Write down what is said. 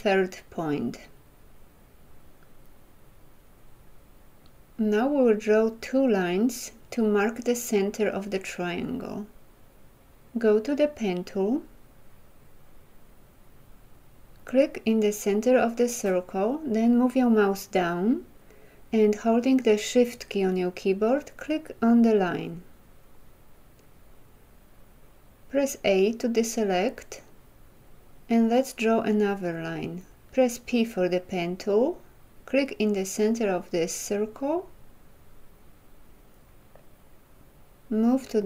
Third point. Now we will draw 2 lines to mark the center of the triangle. Go to the pen tool, click in the center of the circle, then move your mouse down and holding the Shift key on your keyboard, click on the line. Press A to deselect and let's draw another line. Press P for the pen tool, click in the center of this circle, move to